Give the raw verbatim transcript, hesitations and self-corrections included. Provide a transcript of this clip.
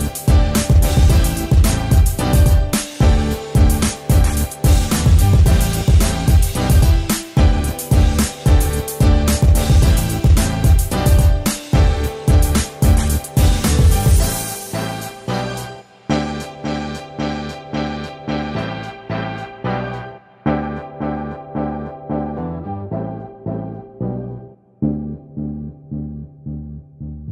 (no speech)